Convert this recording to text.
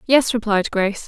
"Yes," replied Grace.